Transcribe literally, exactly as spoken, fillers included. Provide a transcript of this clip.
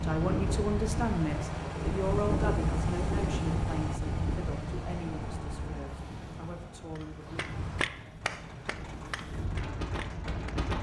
I want you to understand, miss, that your old daddy has no notion of playing silky fiddle to any youngster's fiddle, however tall and good looking.